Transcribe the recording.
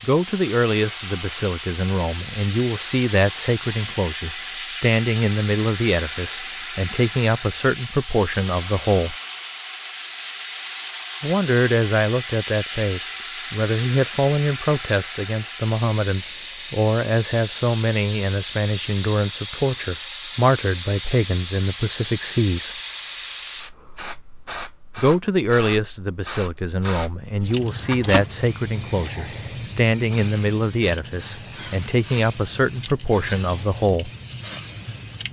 Go to the earliest of the basilicas in Rome, and you will see that sacred enclosure standing in the middle of the edifice and taking up a certain proportion of the whole. I wondered as I looked at that face whether he had fallen in protest against the Mohammedans, or, as have so many in a Spanish endurance of torture, martyred by pagans in the Pacific seas. Go to the earliest of the basilicas in Rome, and you will see that sacred enclosure standing in the middle of the edifice and taking up a certain proportion of the whole.